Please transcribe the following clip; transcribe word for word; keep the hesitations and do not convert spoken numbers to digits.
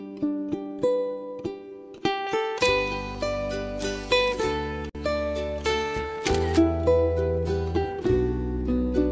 (no speech)